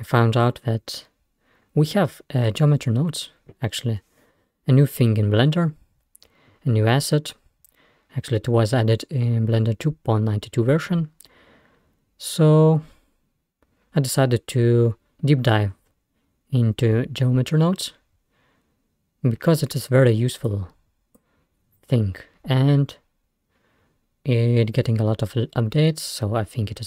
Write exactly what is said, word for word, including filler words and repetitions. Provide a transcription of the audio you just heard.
I found out that we have uh, geometry nodes, actually. A new thing in Blender, a new asset. Actually, it was added in Blender two point ninety-two version. So I decided to deep dive into geometry nodes because it is a very useful thing and it's getting a lot of updates, so I think it is